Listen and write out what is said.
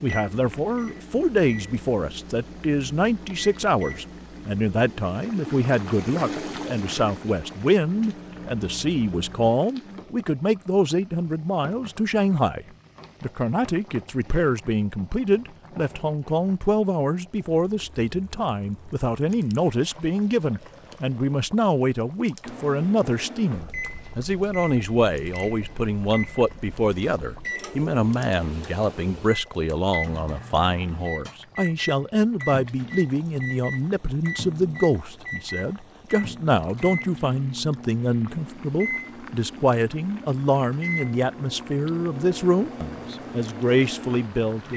We have, therefore, 4 days before us, that is 96 hours, and in that time, if we had good luck, and a southwest wind, and the sea was calm, we could make those 800 miles to Shanghai. The Carnatic, its repairs being completed, left Hong Kong 12 hours before the stated time, without any notice being given, and we must now wait a week for another steamer." As he went on his way, always putting one foot before the other, he met a man galloping briskly along on a fine horse. "I shall end by believing in the omnipotence of the ghost," he said. "Just now, don't you find something uncomfortable, disquieting, alarming in the atmosphere of this room?" As gracefully built